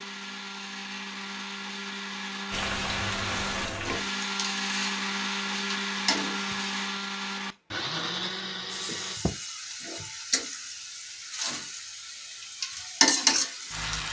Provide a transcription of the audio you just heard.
(no speech)